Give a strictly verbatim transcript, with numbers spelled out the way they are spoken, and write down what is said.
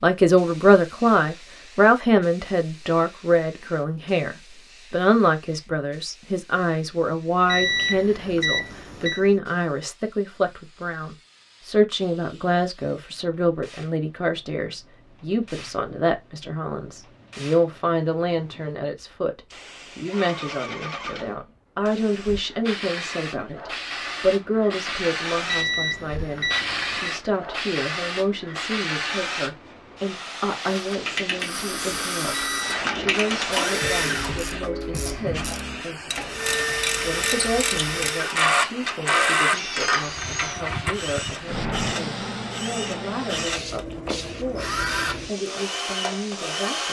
Like his older brother Clive, Ralph Hammond had dark red curling hair, but unlike his brothers, his eyes were a wide, candid hazel, the green iris thickly flecked with brown. Searching about Glasgow for Sir Gilbert and Lady Carstairs, you put us on to that, Mister Hollins, and you'll find a lantern at its foot. You've matches on you, no doubt. I don't wish anything said about it, but a girl disappeared from our house last night, and she stopped here. Her emotions seemed to take her, and I, I want someone to look her up. She runs all the time with the most intense intensity. What if the Jasmine knew what makes you think she didn't fit enough of the house either of her husband? No, the latter was up to the floor, and it was by means of that